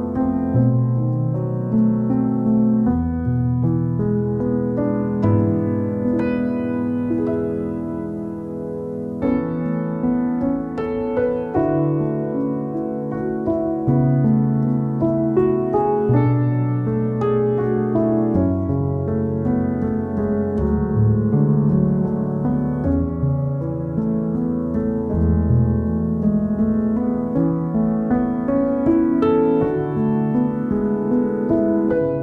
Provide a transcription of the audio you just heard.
(no speech)